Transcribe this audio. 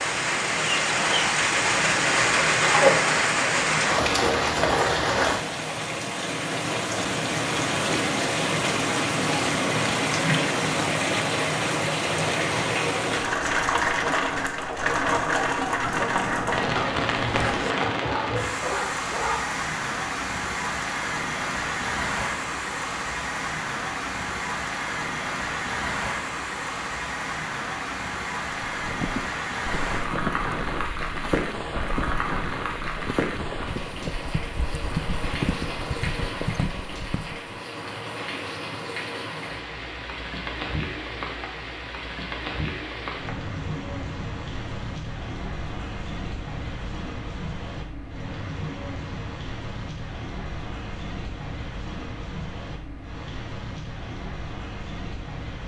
(no speech)